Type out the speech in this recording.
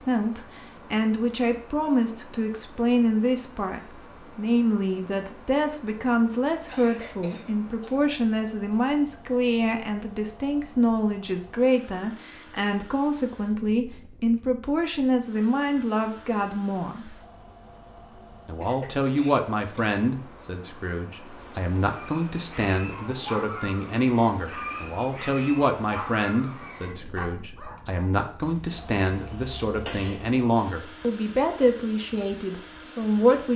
and which I promised to explain in this part, namely, that death becomes less hurtful in proportion as the mind's clear and distinct knowledge is greater, and consequently in proportion as the mind loves God more. "Now I'll tell you what, my friend," said Scrooge, "I am not going to stand this sort of thing any longer. Now I'll tell you what, my friend," said Scrooge, "I am not going to stand this sort of thing any longer." Will be better appreciated from what we